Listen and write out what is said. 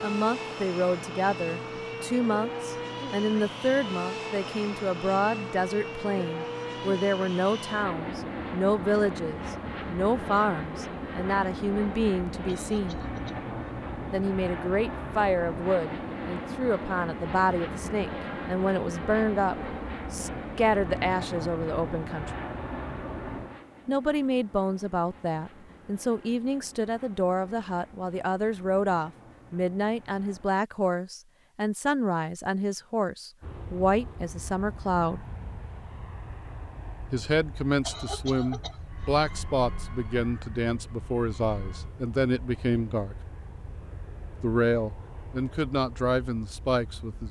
A month they rode together, 2 months, and in the 3rd month they came to a broad desert plain where there were no towns, no villages, no farms, and not a human being to be seen. Then he made a great fire of wood and threw upon it the body of the snake, and when it was burned up, scattered the ashes over the open country. Nobody made bones about that, and so Evening stood at the door of the hut while the others rode off, Midnight on his black horse, and Sunrise on his horse, white as a summer cloud. His head commenced to swim, black spots began to dance before his eyes, and then it became dark. The rail, and could not drive in the spikes with his